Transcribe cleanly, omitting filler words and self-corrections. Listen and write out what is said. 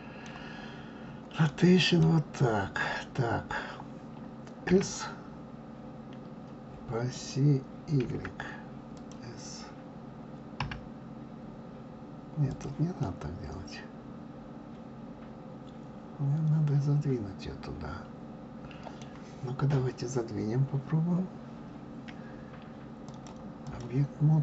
Rotation вот так. Так. S по оси Y. S. Нет, тут не надо так делать. Мне надо задвинуть ее туда. Ну-ка, давайте задвинем, попробуем. Объект мод